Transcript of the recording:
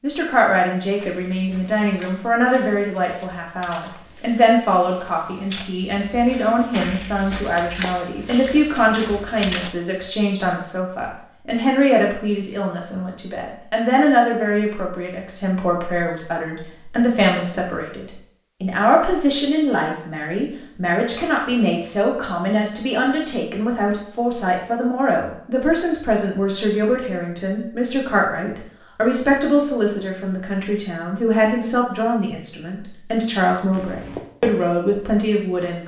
Mr. Cartwright and Jacob remained in the dining room for another very delightful half-hour, and then followed coffee and tea, and Fanny's own hymns sung to Irish melodies, and a few conjugal kindnesses exchanged on the sofa, and Henrietta pleaded illness and went to bed, and then another very appropriate extempore prayer was uttered, and the family separated. In our position in life, Mary, marriage cannot be made so common as to be undertaken without foresight for the morrow. The persons present were Sir Gilbert Harrington, Mr. Cartwright, a respectable solicitor from the country town, who had himself drawn the instrument, and Charles Mowbray. The road, with plenty of wood and